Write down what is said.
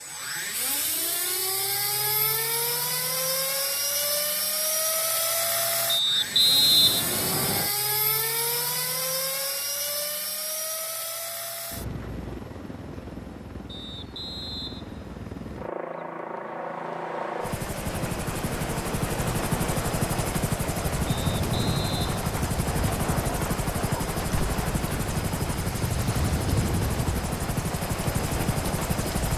(no speech)